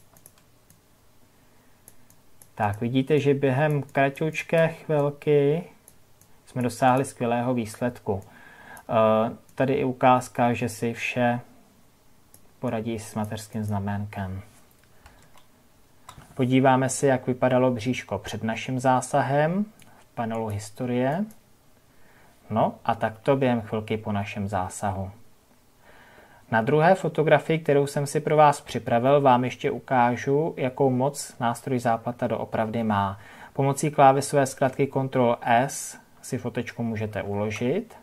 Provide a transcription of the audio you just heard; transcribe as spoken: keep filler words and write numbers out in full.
Tak, vidíte, že během kratoučké chvilky jsme dosáhli skvělého výsledku. Tady je ukázka, že si vše poradí s mateřským znaménkem. Podíváme se, jak vypadalo bříško před naším zásahem v panelu historie. No a takto během chvilky po našem zásahu. Na druhé fotografii, kterou jsem si pro vás připravil, vám ještě ukážu, jakou moc nástroj záplata doopravdy má. Pomocí klávesové zkratky kontrol S si fotečku můžete uložit.